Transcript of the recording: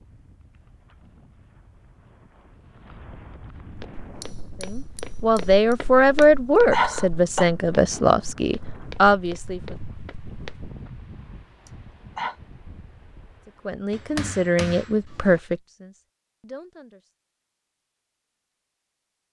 While they are forever at work, said Vasenka Veslovsky, obviously consequently considering it with perfect sense. Don't understand.